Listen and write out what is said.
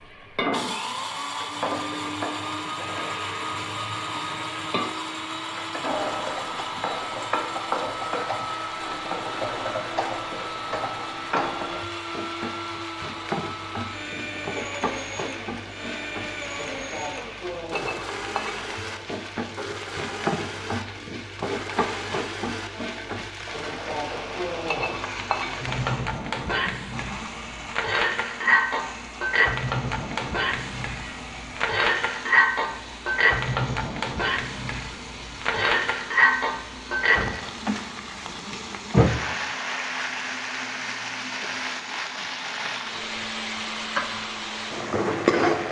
(no speech)